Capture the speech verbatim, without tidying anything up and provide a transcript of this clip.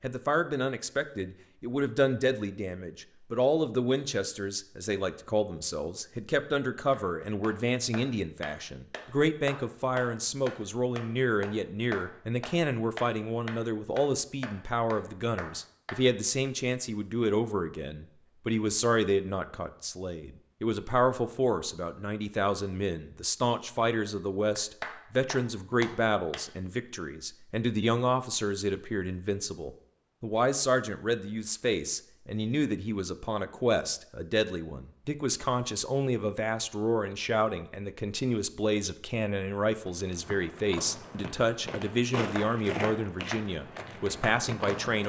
Had the fire been unexpected, it would have done deadly damage, but all of the Winchesters, as they like to call themselves, had kept under cover and were advancing Indian fashion. A great bank of fire and smoke was rolling nearer and yet nearer, and the cannon were fighting one another with all the speed and power of the gunners. If he had the same chance he would do it over again, but he was sorry they had not caught Slade. It was a powerful force, about ninety thousand men, the staunch fighters of the West, veterans of great battles and victories, and to the young officers it appeared invincible. The wise sergeant read the youth's face, and he knew that he was upon a quest, a deadly one. Dick was conscious only of a vast roar and shouting and the continuous blaze of cannon and rifles in his very face. To touch, a division of the Army of Northern Virginia was passing by train